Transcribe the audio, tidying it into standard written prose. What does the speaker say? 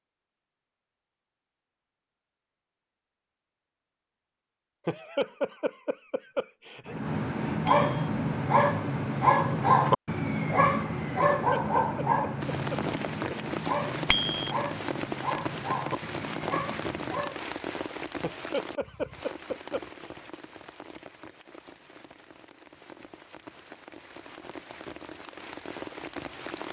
(no speech)